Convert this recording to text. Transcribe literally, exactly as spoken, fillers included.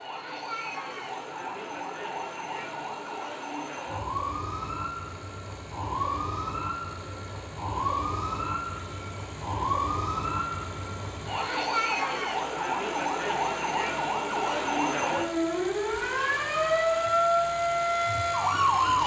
(no speech)